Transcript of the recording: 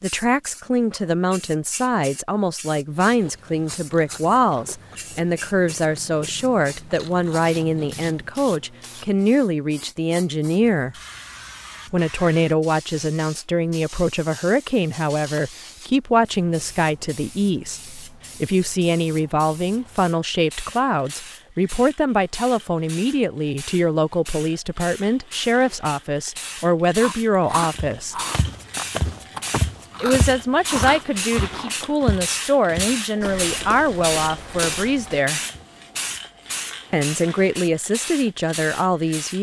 The tracks cling to the mountain sides almost like vines cling to brick walls, and the curves are so short that one riding in the end coach can nearly reach the engineer. When a tornado watch is announced during the approach of a hurricane, however, keep watching the sky to the east. If you see any revolving, funnel-shaped clouds, report them by telephone immediately to your local police department, sheriff's office, or Weather Bureau office. It was as much as I could do to keep cool in the store, and we generally are well off for a breeze there. And greatly assisted each other all these years.